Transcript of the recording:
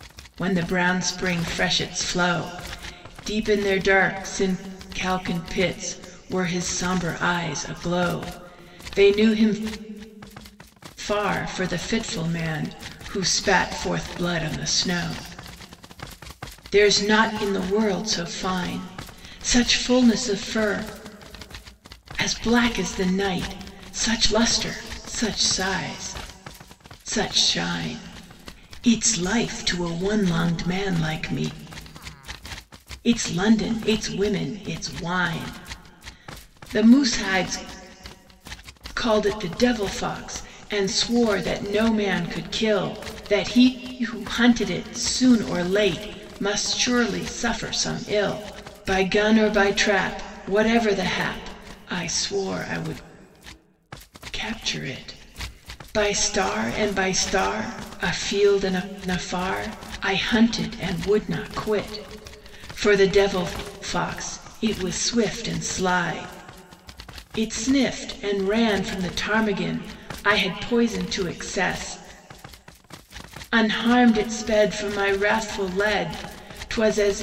when the brown spring freshets flow. Deep in their dark cincalcant pits were his somber eyes aglow. They knew him far for the fitful man who spat forth blood on the snow. There's not in the world so fine, such fullness of fur, as black as the night, such luster, such size, such shine. It's life to a one-lunged man like me. It's London, it's women, it's wine. The Moosehides called it the devil fox and swore that no man could kill, that he who hunted it soon or late must surely suffer some ill. By gun or by trap, whatever the hap, I swore I would capture it. By star and by star, afield and afar, I hunted and would not quit. For the devil fox, it was swift and sly. It sniffed and ran from the ptarmigan I had poisoned to excess. Unharmed it sped from my wrathful lead, 'twas as